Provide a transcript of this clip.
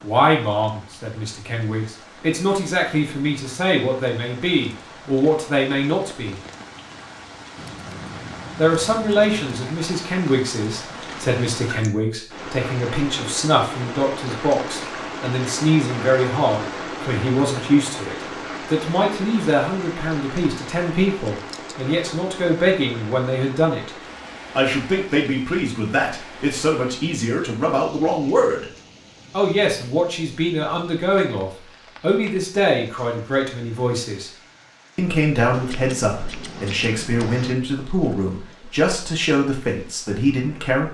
"Why, ma'am," said Mr. Kenwigs, "it's not exactly for me to say what they may be, or what they may not be." "There are some relations of Mrs. Kenwigs's," said Mr. Kenwigs, taking a pinch of snuff from the doctor's box, and then sneezing very hard, for he wasn't used to it, "that might leave their £100 apiece to 10 people, and yet not go begging when they had done it." "I should think they'd be pleased with that. It's so much easier to rub out the wrong word." "Oh yes, and what she's been undergoing of. Only this day," cried a great many voices. He came down with heads up, and Shakespeare went into the pool room just to show the Fates that he didn't care